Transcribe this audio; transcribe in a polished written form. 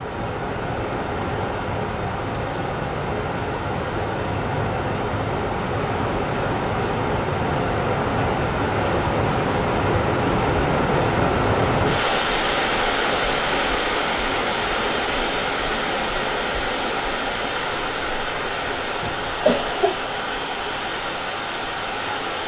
(no speech)